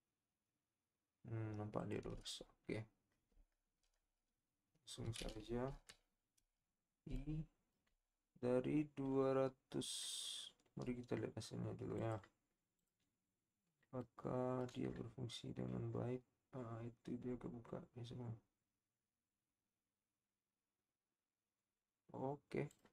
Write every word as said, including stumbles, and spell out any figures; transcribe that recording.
Hmm, nampak dia lurus. Oke. Langsung saja. Ini dari dua ratus. Mari kita lihat hasilnya dulu ya. Apakah dia berfungsi dengan baik? Ah, itu dia kebuka biasanya. Oke.